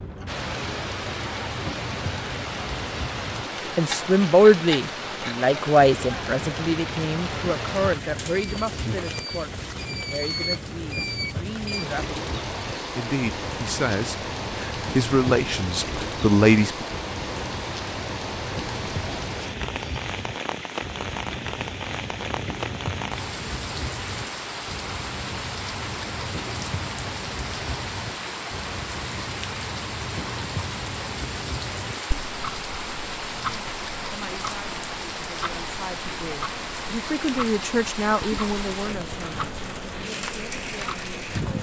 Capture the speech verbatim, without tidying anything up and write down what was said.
and swim boldly. Likewise, and presently they came to a current that hurried them up within its course and carried them as weeds, streaming rapidly. Indeed, he says, his relations, the ladies... He frequented the church now even when there were no sermons. He appeared at the other meetings